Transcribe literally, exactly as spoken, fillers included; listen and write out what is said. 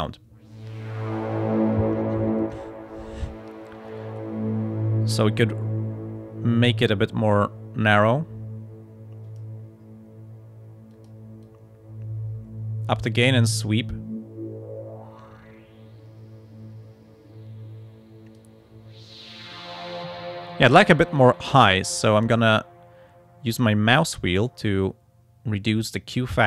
So we could make it a bit more narrow. Up the gain and sweep. Yeah, I'd like a bit more high, so I'm gonna use my mouse wheel to reduce the Q factor.